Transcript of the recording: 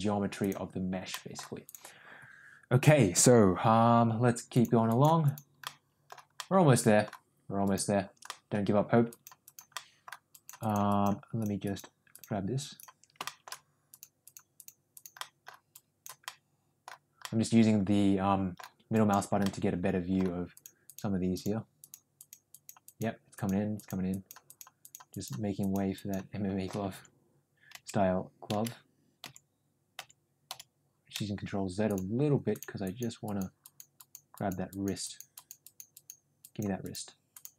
geometry of the mesh, basically. Okay, so let's keep going along. We're almost there. We're almost there. Don't give up hope. Let me just grab this. I'm just using the middle mouse button to get a better view of some of these here. Yep, it's coming in, it's coming in. Just making way for that MMA glove style glove. Just using Control Z a little bit because I just want to grab that wrist. Give me that wrist.